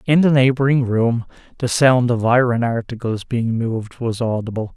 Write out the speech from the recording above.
In the neighbouring room, the sound of iron articles being moved was audible.